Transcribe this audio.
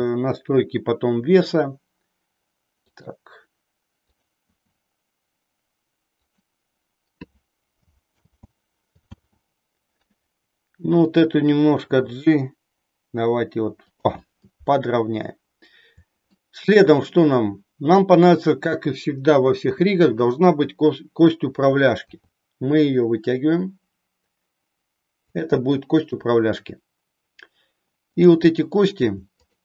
настройки потом веса. Так. Ну вот эту немножко G. Давайте вот подровняем. Следом что нам? Нам понадобится, как и всегда во всех ригах, должна быть кость управляшки. Мы ее вытягиваем. Это будет кость управляшки. И вот эти кости